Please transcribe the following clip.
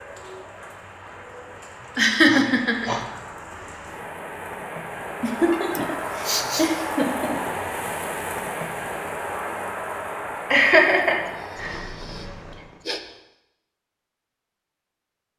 (no speech)